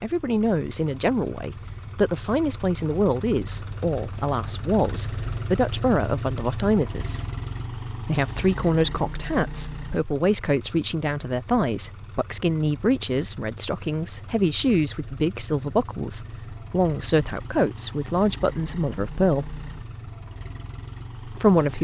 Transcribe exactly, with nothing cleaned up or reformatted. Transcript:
Everybody knows, in a general way, that the finest place in the world is, or alas was, the Dutch borough of Wonderworth-Dynamis. They have three-cornered cocked hats, purple waistcoats reaching down to their thighs, buckskin knee breeches, red stockings, heavy shoes with big silver buckles, long surtout coats with large buttons of mother-of-pearl. From one of